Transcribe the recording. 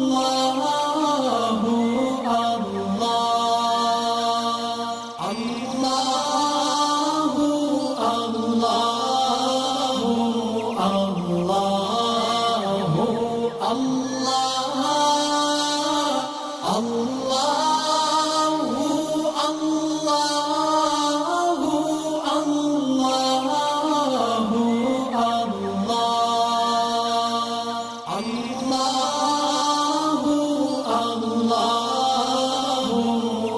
(no speech)